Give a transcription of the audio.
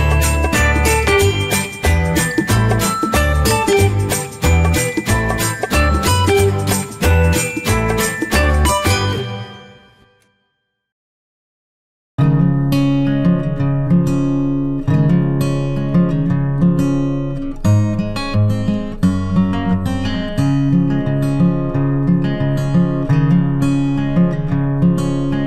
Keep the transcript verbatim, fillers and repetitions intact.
(no speech)